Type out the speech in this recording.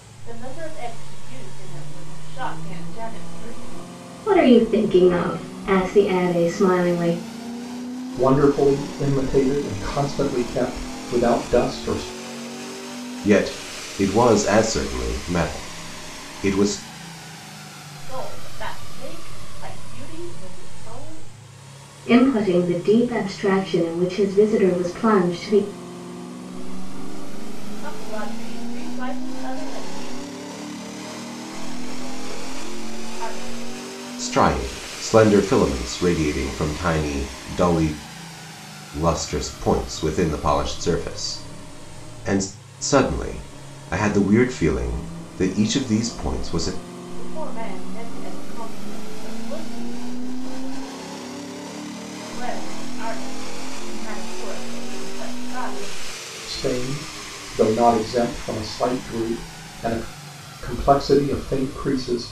The number of eggs used in it was shocking and Janet. What are you thinking of? Asked the Abbe smilingly. Wonderfully imitated and constantly kept without dust or... Yet, it was as certainly metal. It was... Soul, that big, like beauty with its soul. Inputting the deep abstraction in which his visitor was plunged, the... Striate, slender filaments radiating from tiny, dully lustrous points within the polished surface. And suddenly, I had the weird feeling that each of these points was a... Same, though not exempt from a slight droop and a complexity of faint creases